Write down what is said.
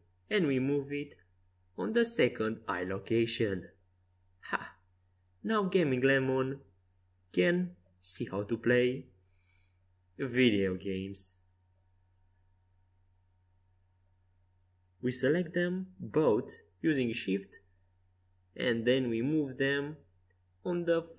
and we move it on the second eye location. Ha! Now Gaming Lemon can see how to play video games. We select them both using Shift and then we move them on the